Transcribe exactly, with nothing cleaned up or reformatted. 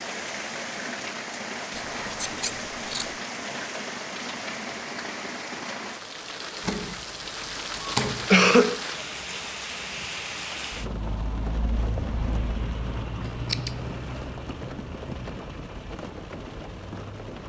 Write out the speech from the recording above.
(no speech)